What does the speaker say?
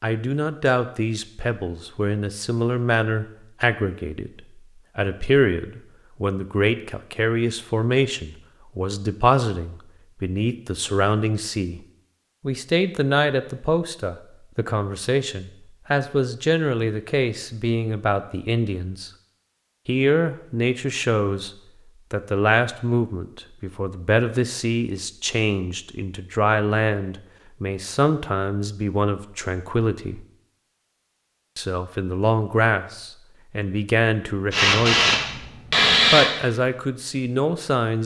I do not doubt these pebbles were in a similar manner aggregated, at a period when the great calcareous formation was depositing beneath the surrounding sea. We stayed the night at the posta, the conversation, as was generally the case, being about the Indians. Here nature shows that the last movement before the bed of the sea is changed into dry land may sometimes be one of tranquility. Myself in the long grass and began to reconnoiter, but as I could see no signs